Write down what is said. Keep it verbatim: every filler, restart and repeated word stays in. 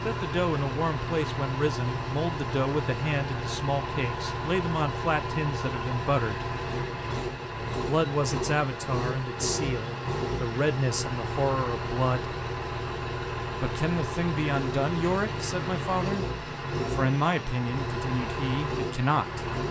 Set the dough in a warm place when risen, mold the dough with the hand into small cakes, lay them on flat tins that have been buttered. Blood was its avatar and its seal, the redness and the horror of blood. "But can the thing be undone, Yorick?" said my father. "For in my opinion," continued he, "it cannot.